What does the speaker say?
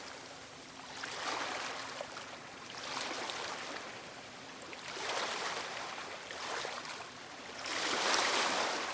(no speech)